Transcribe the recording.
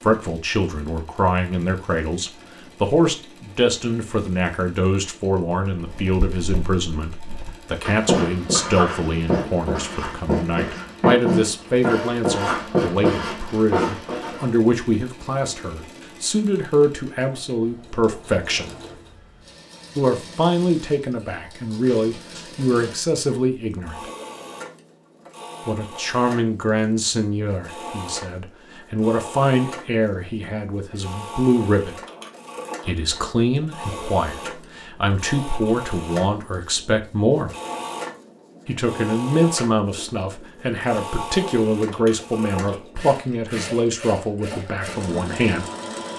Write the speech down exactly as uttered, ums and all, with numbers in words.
Fretful children were crying in their cradles. The horse destined for the knacker dozed forlorn in the field of his imprisonment. The cats waited stealthily in corners for the coming night. Light of this favored lancer, the Lady Prue, under which we have classed her, suited her to absolute perfection. You are finely taken aback, and really, you are excessively ignorant. What a charming grand seigneur, he said, and what a fine air he had with his blue ribbon. It is clean and quiet. I am too poor to want or expect more. He took an immense amount of snuff, and had a particularly graceful manner of plucking at his lace ruffle with the back of one hand.